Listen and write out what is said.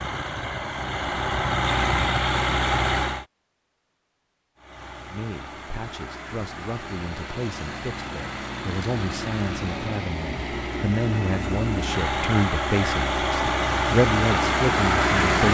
Made patches thrust roughly into place and fixed there. There was only silence in the cabin now. The men who had won the ship turned to face him. Red lights flickered between the